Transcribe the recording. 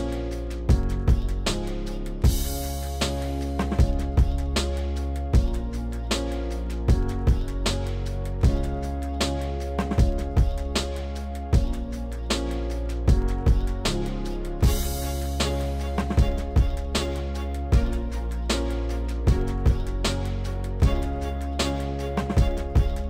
(no speech)